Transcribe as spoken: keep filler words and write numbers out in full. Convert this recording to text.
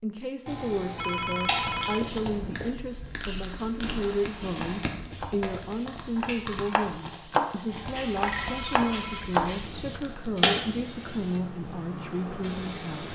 In case of the worst, therefore, I shall leave the interest of my contemplated home in your honest and capable hands. Missus Blaylock, Special Master Senior, shook her curls and gave the Colonel an arch reproving pout.